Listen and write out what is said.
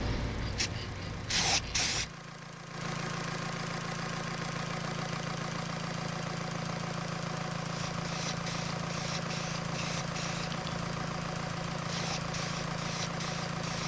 (no speech)